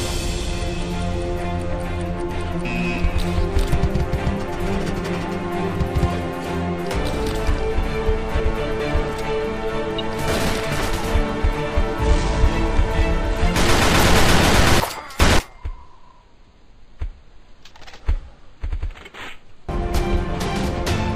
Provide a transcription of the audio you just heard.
(no speech)